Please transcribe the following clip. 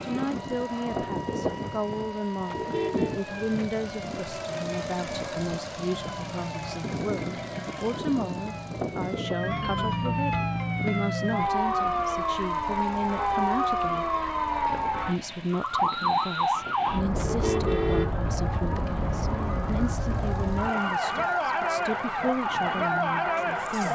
Tonight build me a palace of gold and marble, with windows of crystal, and about it the most beautiful gardens in the world, or tomorrow I shall cut off your head." "We must not enter," said she, "for we may not come out again." But the Prince would not take her advice, and insisted upon passing through the gates, and instantly when no one was stopped, but stood before each other in their natural form.